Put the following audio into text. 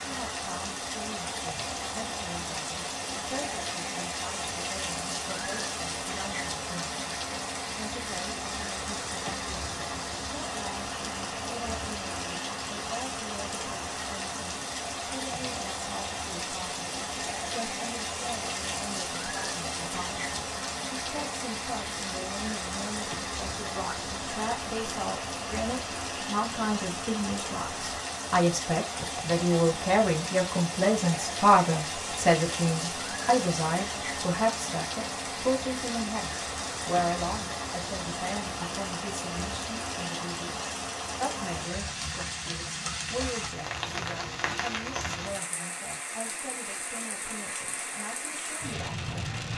and all kinds of igneous rocks. I expect that you will carry your complaisance farther, said the king. I desire to have Stafford put into my hands, wherealong I shall depend upon his submission and obedience. That my dear, said Felix, will reflect and use the way of myself. I studied external appearances, and I can assure you that